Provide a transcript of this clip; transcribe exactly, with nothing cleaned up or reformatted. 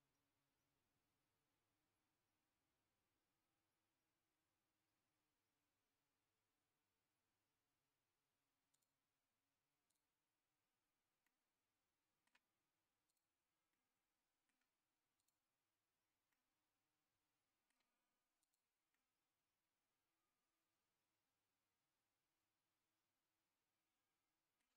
(no speech)